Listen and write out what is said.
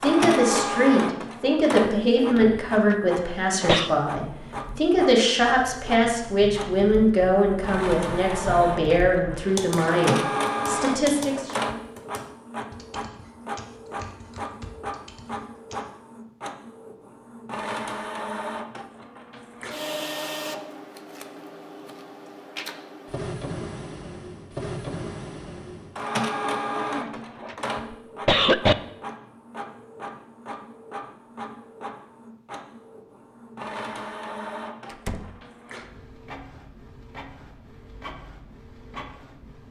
Think of the street. Think of the pavement covered with passers-by. Think of the shops past which women go and come with necks all bare and through the mire. Statistics.